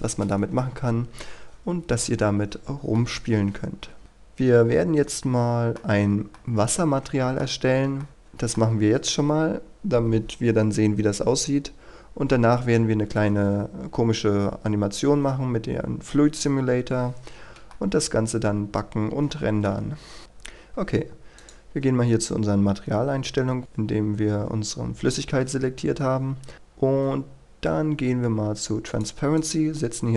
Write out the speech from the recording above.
was man damit machen kann und dass ihr damit rumspielen könnt. Wir werden jetzt mal ein Wassermaterial erstellen. Das machen wir jetzt schon mal, damit wir dann sehen, wie das aussieht. Und danach werden wir eine kleine komische Animation machen mit dem Fluid Simulator und das Ganze dann backen und rendern. Okay, wir gehen mal hier zu unseren Materialeinstellungen, indem wir unsere Flüssigkeit selektiert haben. Und dann gehen wir mal zu Transparency, setzen hier